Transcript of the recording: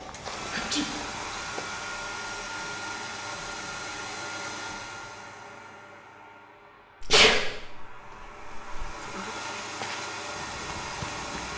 (no speech)